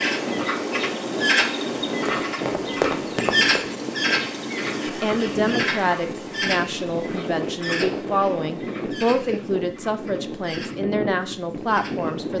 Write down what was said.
and the Democratic National Convention the week following. Both included suffrage planks in their national platforms for